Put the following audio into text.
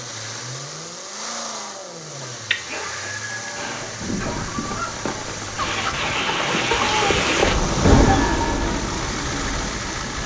(no speech)